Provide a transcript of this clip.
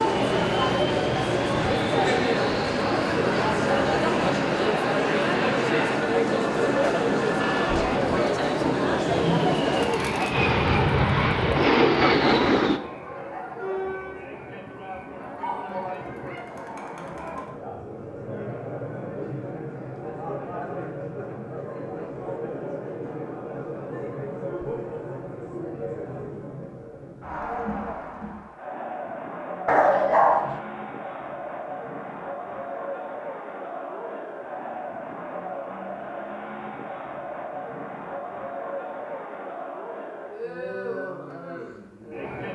(no speech)